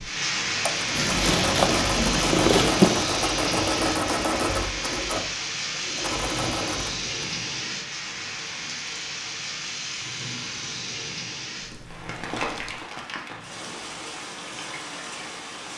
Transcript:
(no speech)